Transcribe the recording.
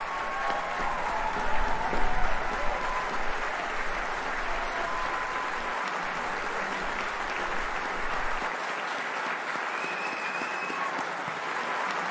(no speech)